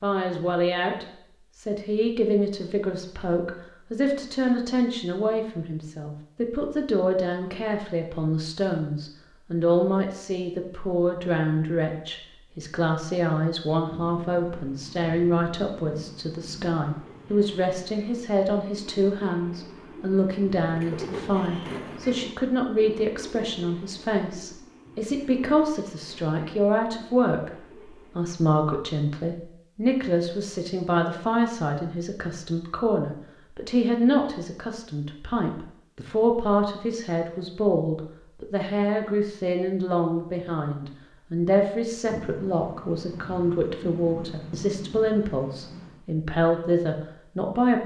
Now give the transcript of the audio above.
"Fire's welly out," said he, giving it a vigorous poke, as if to turn attention away from himself. They put the door down carefully upon the stones, and all might see the poor drowned wretch, his glassy eyes, one half open, staring right upwards to the sky. He was resting his head on his two hands and looking down into the fire, so she could not read the expression on his face. "Is it because of the strike you're out of work?" asked Margaret gently. Nicholas was sitting by the fireside in his accustomed corner, but he had not his accustomed pipe. The forepart of his head was bald, but the hair grew thin and long behind, and every separate lock was a conduit for water. Irresistible impulse impelled thither, not by a